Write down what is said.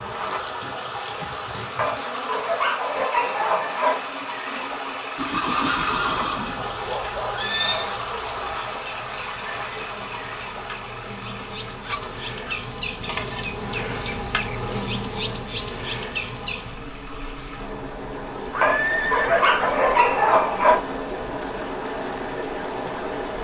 (no speech)